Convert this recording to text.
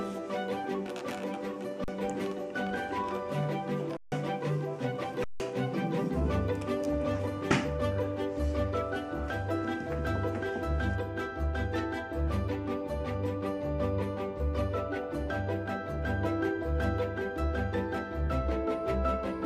(no speech)